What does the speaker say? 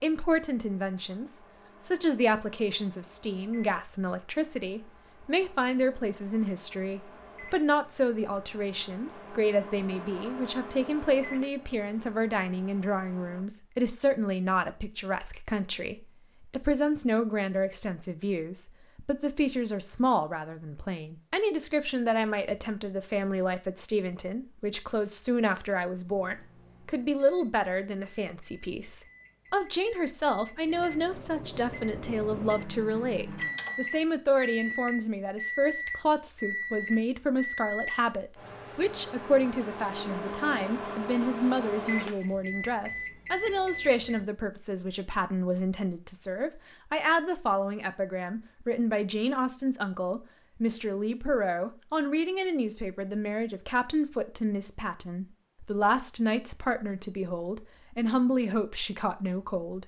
Important inventions, such as the applications of steam, gas, and electricity, may find their places in history, but not so the alterations, great as they may be, which have taken place in the appearance of our dining and drawing rooms. It is certainly not a picturesque country. It presents no grand or extensive views, but the features are small rather than plain. Any description that I might attempt of the family life at Steventon, which closed soon after I was born, could be little better than a fancy piece. Of Jane herself, I know of no such definite tale of love to relate. The same authority informs me that his first cloth suit was made from a scarlet habit, which, according to the fashion of the times, had been his mother's usual morning dress. As an illustration of the purposes which a pattern was intended to serve, I add the following epigram, written by Jane Austen's uncle, Mr. Leigh Perrot, on reading in a newspaper the marriage of Captain Foote to Miss Patten. The last night's partner to behold, and humbly hope she caught no cold.